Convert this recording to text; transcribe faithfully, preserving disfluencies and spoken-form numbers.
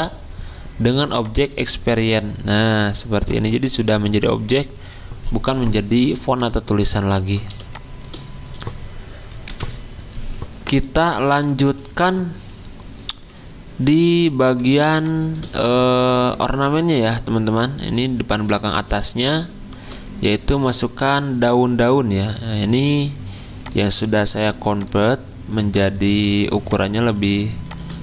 dengan objek experience. Nah, seperti ini. Jadi sudah menjadi objek, bukan menjadi font atau tulisan lagi. Kita lanjutkan di bagian uh, ornamennya ya teman-teman. Ini depan belakang atasnya, yaitu masukkan daun-daun ya. Nah, ini yang sudah saya convert menjadi ukurannya lebih